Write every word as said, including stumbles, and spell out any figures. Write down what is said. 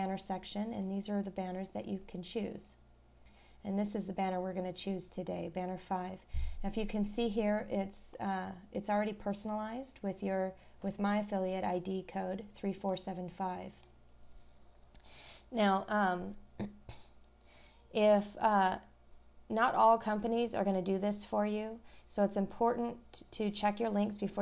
banner section, and these are the banners that you can choose. And this is the banner we're going to choose today, banner five. Now, if you can see here, it's uh, it's already personalized with your with my affiliate I D code three four seven five. Now, um, if uh, not all companies are going to do this for you, so it's important to check your links before